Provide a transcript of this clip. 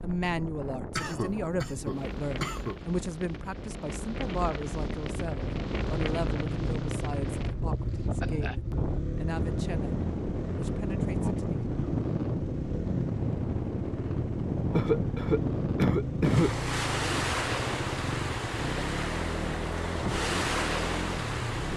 the manual art, such as any artificer might learn, and which has been practiced by simple barbers like yourself, on a level of the noble science of Hippocrates gave an Avicenna, which penetrates into me.